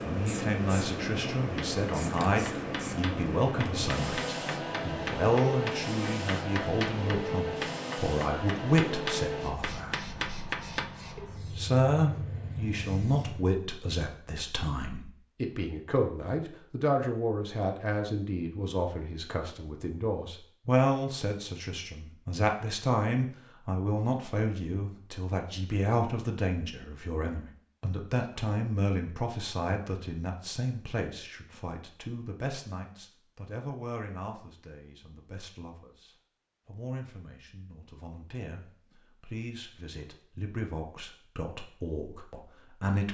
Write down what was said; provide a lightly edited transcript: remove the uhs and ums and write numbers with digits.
And then came my Sir Tristram, who said on high, Ye be welcome, Sir Knight, and well and truly have ye holden your trump, for I would wit, said Arthur. Sir, ye shall not wit as at this time. It being a cold night, the Dodger wore his hat, as indeed was often his custom within doors. Well, said Sir Tristram, as at this time I will not fail you till that ye be out of the danger of your enemy. And at that time Merlin prophesied that in that same place should fight two the best knights that ever were in Arthur's days, and the best lovers. For more information or to volunteer, please visit LibriVox.org. And it